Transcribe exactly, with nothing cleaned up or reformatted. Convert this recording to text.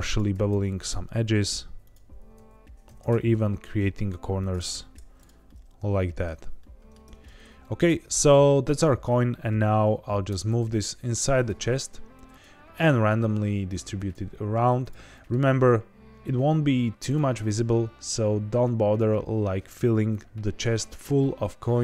partially beveling some edges, or even creating corners like that. Okay, so that's our coin, and now I'll just move this inside the chest and randomly distribute it around. Remember, it won't be too much visible, so don't bother like filling the chest full of coins.